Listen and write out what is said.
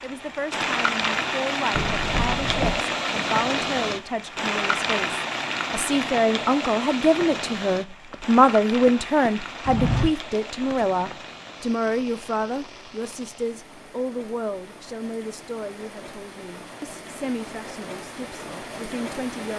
It was the first time in her whole life that childish lips had voluntarily touched Maria's face. A seafaring uncle had given it to her mother, who in turn had bequeathed it to Marilla. To Maria, your father, your sisters, all the world shall know the story you have told me. This semi-fashionable slipslop within 20 yards